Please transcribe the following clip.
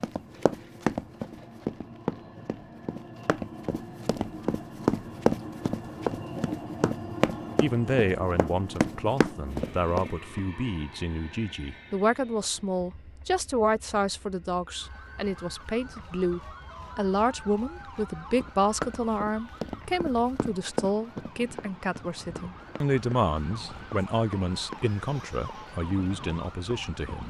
Even they are in want of cloth, and there are but few beads in Ujiji. The wagon was small, just the right size for the dogs, and it was painted blue. A large woman, with a big basket on her arm, came along to the stall Kit and Kat were sitting. He demands when arguments in contra are used in opposition to him.